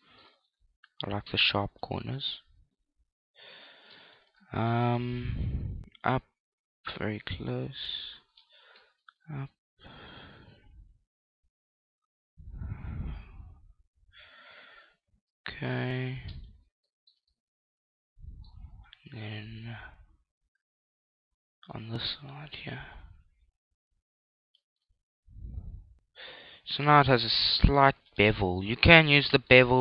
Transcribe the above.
I like the sharp corners. Up, very close. Up. Okay. Then on this side here. So now it has a slight bevel. You can use the bevel